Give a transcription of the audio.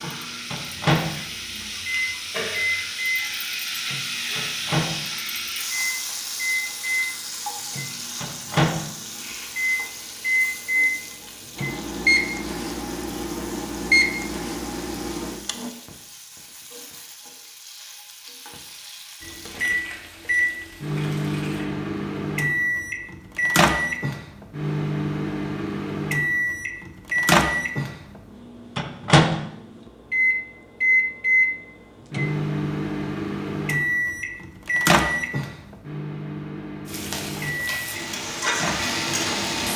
(no speech)